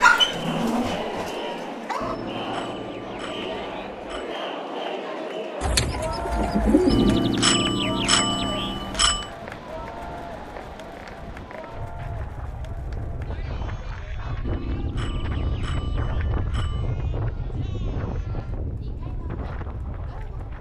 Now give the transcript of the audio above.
(no speech)